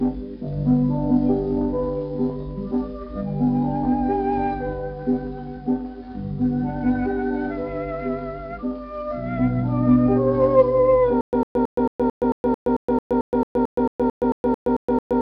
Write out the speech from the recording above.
(no speech)